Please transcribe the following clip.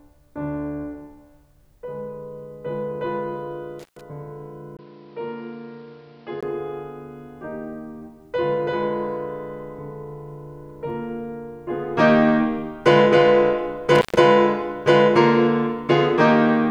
(no speech)